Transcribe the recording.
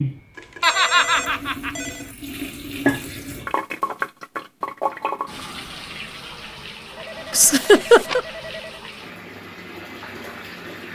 (no speech)